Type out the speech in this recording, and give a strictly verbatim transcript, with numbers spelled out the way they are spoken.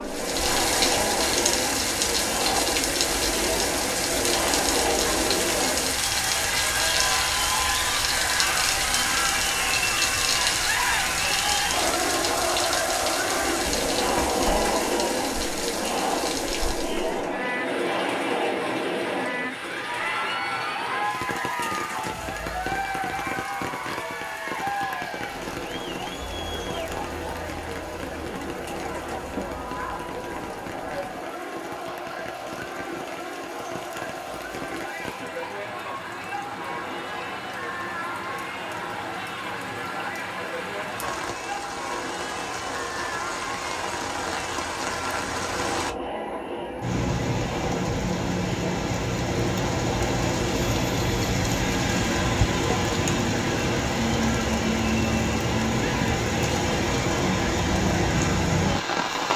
(no speech)